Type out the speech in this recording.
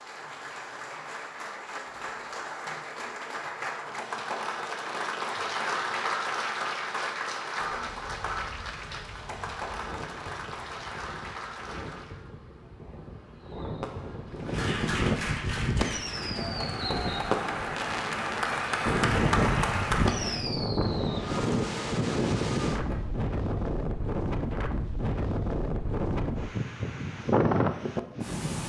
(no speech)